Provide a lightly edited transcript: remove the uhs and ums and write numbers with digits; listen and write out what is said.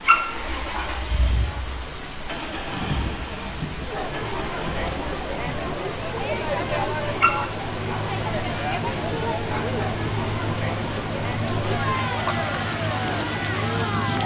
(no speech)